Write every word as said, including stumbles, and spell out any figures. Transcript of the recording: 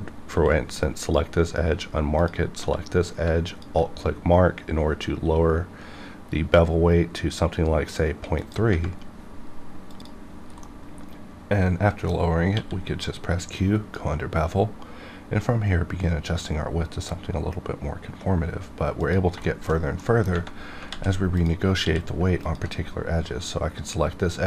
For instance, select this edge, unmark it, select this edge, alt click mark in order to lower the bevel weight to something like, say, zero point three. And after lowering it, we could just press Q, go under bevel, and from here begin adjusting our width to something a little bit more conformative. But we're able to get further and further as we renegotiate the weight on particular edges. So I can select this